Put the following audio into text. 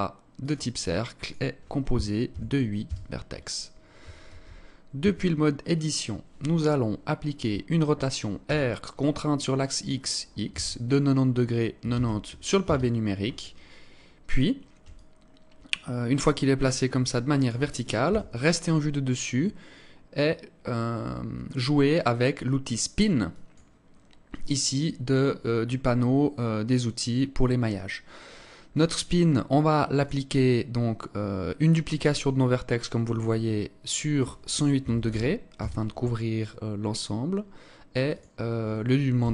de type cercle est composé de 8 vertex. Depuis le mode édition, nous allons appliquer une rotation R contrainte sur l'axe X de 90 degrés 90 sur le pavé numérique. Puis, une fois qu'il est placé comme ça de manière verticale, rester en vue de dessus et jouer avec l'outil Spin, ici du panneau des outils pour les maillages. Notre spin, on va l'appliquer donc une duplication de nos vertex, comme vous le voyez, sur 180 degrés afin de couvrir l'ensemble et le